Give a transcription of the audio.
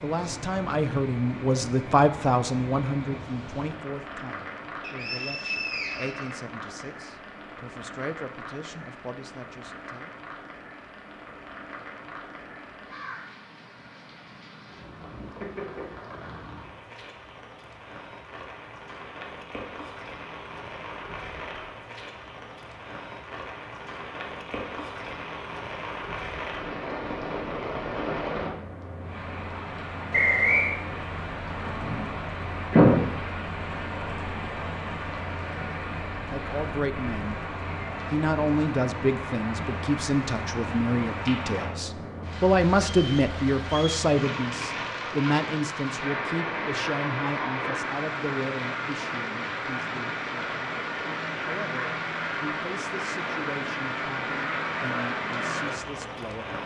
The last time I heard him was the 5,124th time during the election, 1876, to frustrate repetition of body snatchers attack. All great men, he not only does big things, but keeps in touch with myriad details. Well, I must admit, your farsightedness in that instance will keep the Shanghai office out of the way issue. However, we face this situation of poverty and a ceaseless flow of